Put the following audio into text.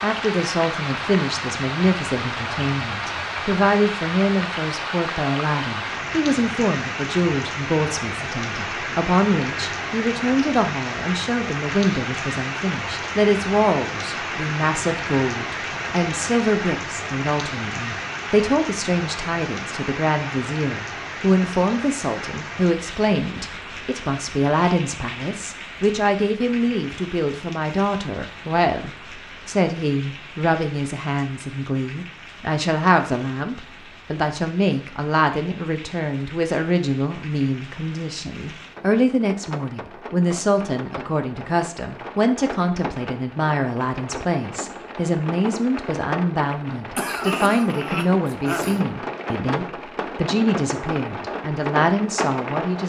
After the Sultan had finished this magnificent entertainment, provided for him and for his court by Aladdin, he was informed that the jewelers and goldsmiths attended, upon which he returned to the hall and showed them the window which was unfinished, that its walls were massive gold, and silver bricks laid alternately. They told the strange tidings to the Grand Vizier, who informed the Sultan, who exclaimed, "It must be Aladdin's palace, which I gave him leave to build for my daughter. Well," said he, rubbing his hands in glee, "I shall have the lamp, and I shall make Aladdin return to his original mean condition." Early the next morning, when the Sultan, according to custom, went to contemplate and admire Aladdin's place, his amazement was unbounded to find that it could nowhere be seen. The genie disappeared, and Aladdin saw what he desired.